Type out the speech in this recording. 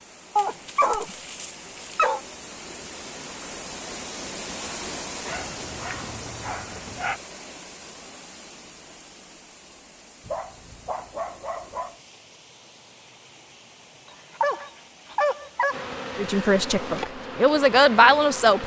Reaching for his checkbook. It was a good bottle of soap.